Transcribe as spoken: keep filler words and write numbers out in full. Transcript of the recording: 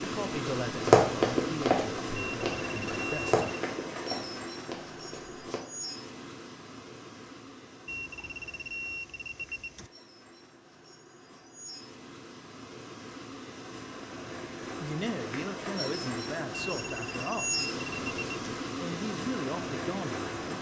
Copy the letter from here to my desktop. You know, the other fellow isn't a bad sort after all. And he's really awfully gone now.